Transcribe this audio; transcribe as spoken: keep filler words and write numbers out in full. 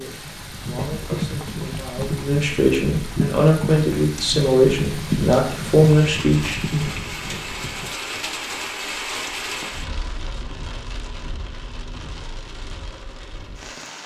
Administration and unacquainted with simulation, not perform their speech.